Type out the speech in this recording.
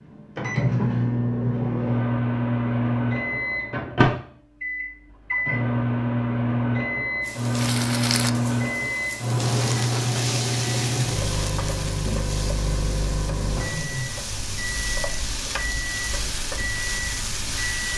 (no speech)